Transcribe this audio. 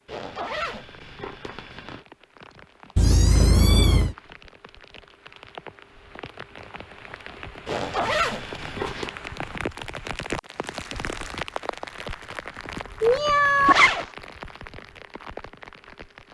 (no speech)